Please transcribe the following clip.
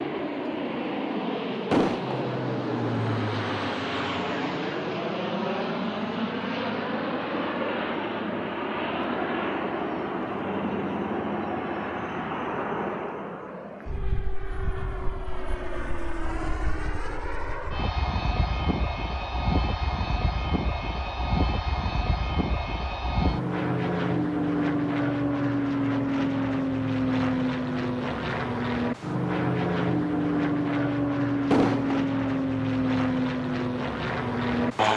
(no speech)